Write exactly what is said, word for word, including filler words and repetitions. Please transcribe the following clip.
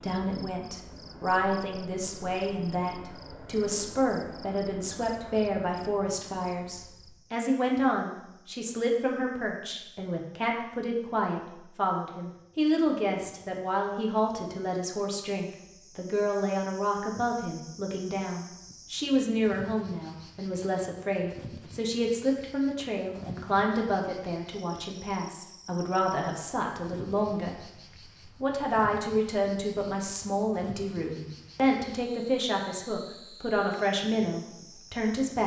Down it went, writhing this way and that, to a spur that had been swept bare by forest fires. As he went on, she slid from her perch and with cat-footed quiet followed him. He little guessed that while he halted to let his horse drink, the girl lay on a rock above him, looking down. She was nearer home now and was less afraid, so she had slipped from the trail and climbed above it there to watch him pass. I would rather have sat a little longer. What had I to return to but my small empty room? Bent to take the fish off his hook, put on a fresh minnow, turned his back